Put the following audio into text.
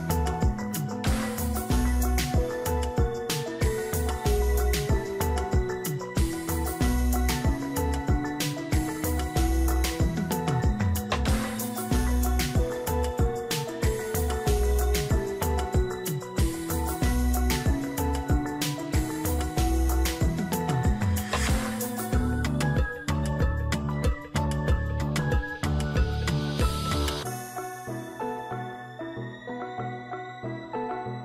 (no speech)